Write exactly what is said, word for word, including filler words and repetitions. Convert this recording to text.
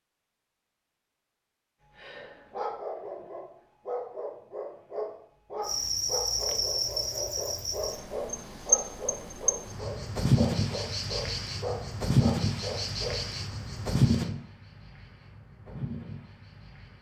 (no speech)